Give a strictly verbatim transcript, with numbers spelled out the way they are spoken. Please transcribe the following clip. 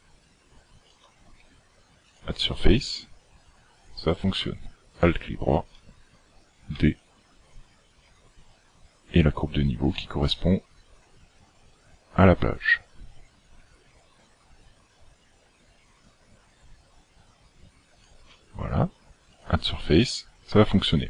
Add surface, ça fonctionne. Alt clic droit, D, et la courbe de niveau qui correspond à la plage. Voilà, Add surface, ça va fonctionner.